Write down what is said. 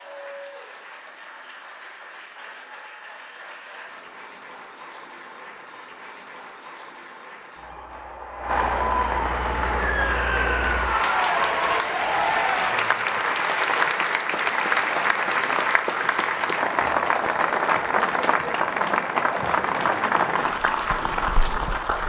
(no speech)